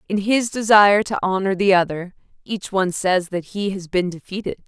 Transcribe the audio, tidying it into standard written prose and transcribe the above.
In his desire to honor the other, each one says that he has been defeated.